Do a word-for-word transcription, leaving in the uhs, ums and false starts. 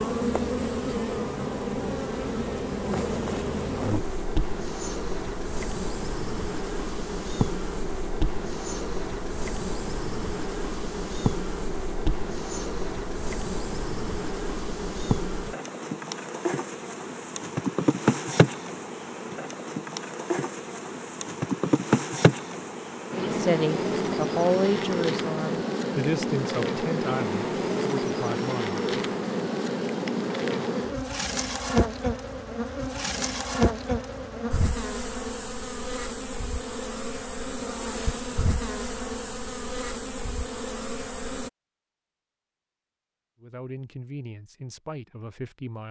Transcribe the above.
City, the holy Jerusalem. The distance of Tent Island, forty-five miles. Without inconvenience, in spite of a fifty mile